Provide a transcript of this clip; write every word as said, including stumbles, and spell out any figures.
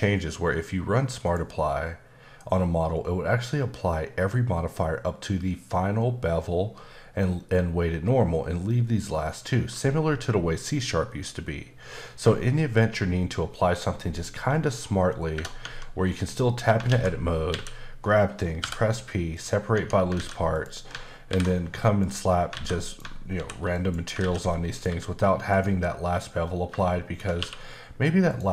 changes where if you run smart apply on a model, it would actually apply every modifier up to the final bevel and, and weighted normal and leave these last two, similar to the way C Sharp used to be. So in the event you're needing to apply something just kind of smartly, where you can still tap into edit mode, grab things, press P, separate by loose parts, and then come and slap just you know random materials on these things without having that last bevel applied, because maybe that last